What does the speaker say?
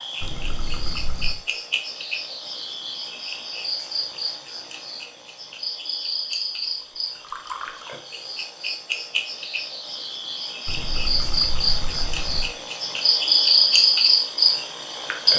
(no speech)